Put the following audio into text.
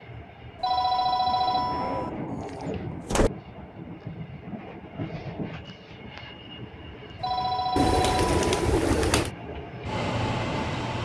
(no speech)